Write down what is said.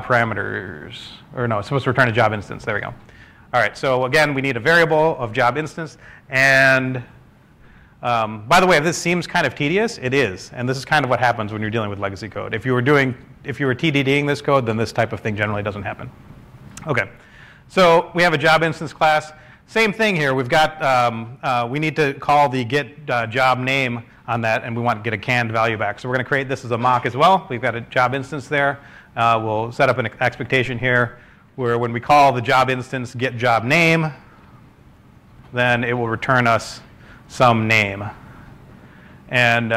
parameters, or no, it's supposed to return a job instance. There we go. All right, so again, we need a variable of job instance. And by the way, if this seems kind of tedious, it is. And this is kind of what happens when you're dealing with legacy code. If you were TDDing this code, then this type of thing generally doesn't happen. OK, so we have a job instance class. Same thing here. We've got, we need to call the get job name on that, and we want to get a canned value back. So we're going to create this as a mock as well. We've got a job instance there. We'll set up an expectation here where when we call the job instance get job name, then it will return us some name. And